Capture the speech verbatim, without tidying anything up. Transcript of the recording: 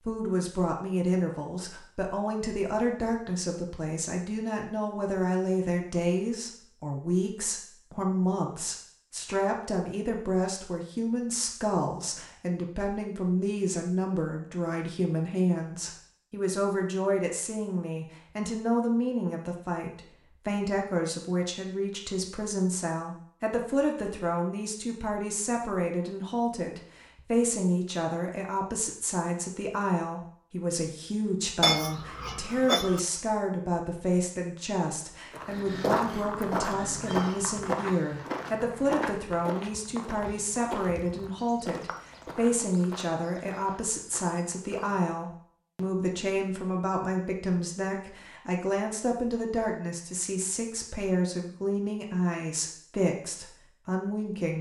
Food was brought me at intervals, but owing to the utter darkness of the place, I do not know whether I lay there days, or weeks, or months. Strapped on either breast were human skulls, and depending from these a number of dried human hands. He was overjoyed at seeing me, and to know the meaning of the fight, faint echoes of which had reached his prison cell. At the foot of the throne, these two parties separated and halted, facing each other at opposite sides of the aisle. He was a huge fellow, terribly scarred about the face and chest, and with one broken tusk and a missing ear. At the foot of the throne, these two parties separated and halted, facing each other at opposite sides of the aisle. I moved the chain from about my victim's neck. I glanced up into the darkness to see six pairs of gleaming eyes, fixed, unwinking,